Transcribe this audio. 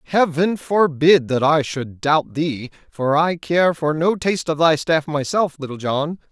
Heaven forbid that I should doubt thee, for I care for no taste of thy staff myself, Little John.